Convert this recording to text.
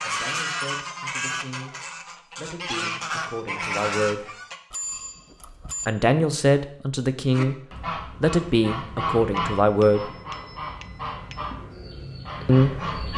Assigning steps into the scene, let it be according to thy word. And Daniel said unto the king, Let it be according to thy word.